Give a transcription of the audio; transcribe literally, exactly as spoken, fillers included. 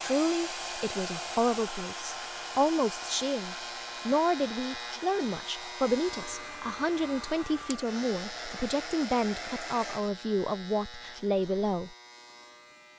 Truly, it was a horrible place, almost sheer. Nor did we learn much, for beneath us, a hundred and twenty feet or more, the projecting bend cut off our view of what lay below.